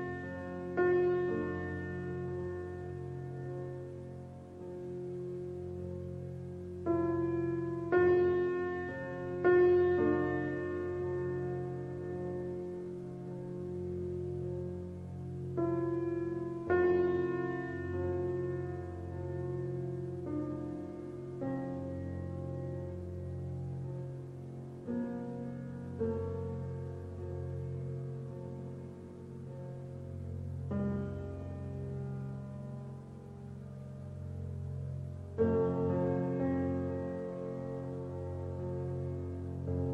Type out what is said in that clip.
(no speech)